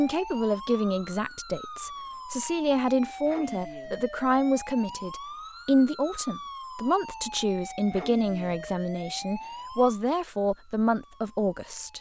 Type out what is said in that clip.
Incapable of giving exact dates, Cecilia had informed her that the crime was committed in the autumn. The month to choose in beginning her examination was therefore the month of August.